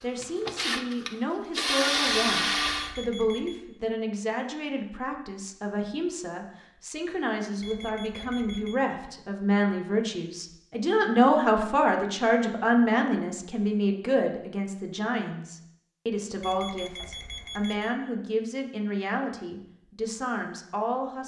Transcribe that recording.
There seems to be no historical warrant for the belief that an exaggerated practice of ahimsa synchronizes with our becoming bereft of manly virtues. I do not know how far the charge of unmanliness can be made good against the Jains. Greatest of all gifts, a man who gives it in reality disarms all hostility.